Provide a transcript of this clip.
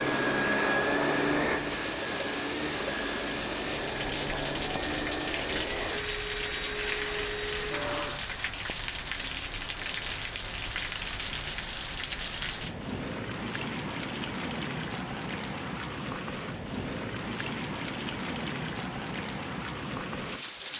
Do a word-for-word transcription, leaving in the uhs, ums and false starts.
(no speech)